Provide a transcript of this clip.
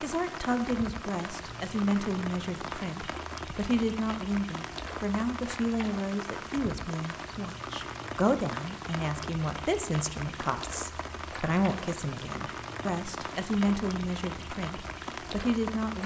His heart tugged at his breast as he mentally measured the print, but he did not linger, for now the feeling arose that he was being watched. "Go down and ask him what this instrument costs, but I won't kiss him again," he pressed as he mentally measured the print, but he did not